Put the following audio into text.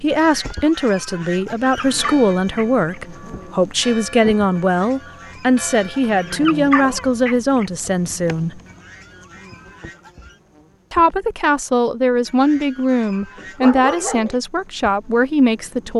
He asked interestedly about her school and her work, hoped she was getting on well, and said he had 2 young rascals of his own to send soon. Top of the castle there is one big room, and that is Santa's workshop, where he makes the toys.